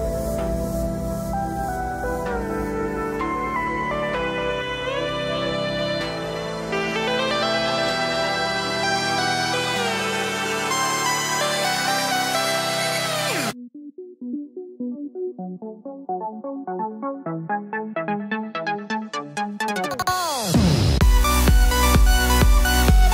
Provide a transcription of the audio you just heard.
(no speech)